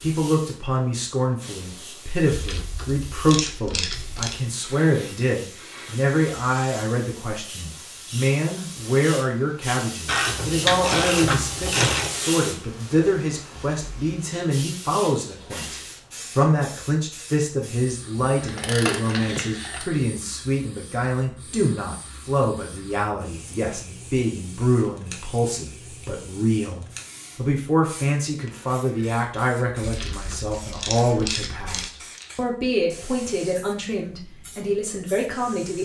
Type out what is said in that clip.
People looked upon me scornfully, pitifully, reproachfully. I can swear they did. In every eye I read the question, "Man, where are your cabbages?" It is all utterly despicable, sordid, but thither his quest leads him, and he follows the quest. From that clenched fist of his, light and airy romances, pretty and sweet and beguiling, do not flow, but reality, yes, big and brutal and impulsive, but real. But before fancy could father the act, I recollected myself and all which had passed. For a beard pointed and untrimmed, and he listened very calmly to the